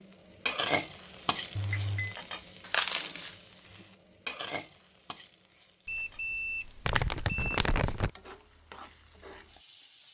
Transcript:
(no speech)